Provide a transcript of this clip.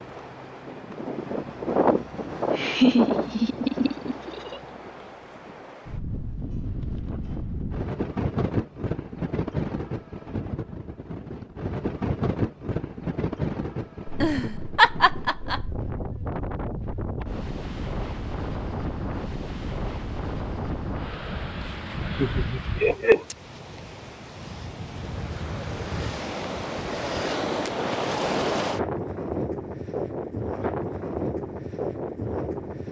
(no speech)